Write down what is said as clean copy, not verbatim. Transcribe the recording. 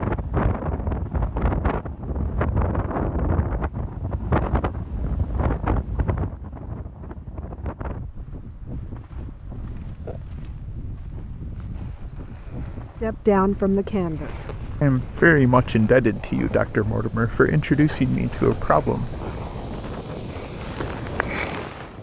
Step down from the canvas. I am very much indebted to you, Dr. Mortimer, for introducing me to a problem.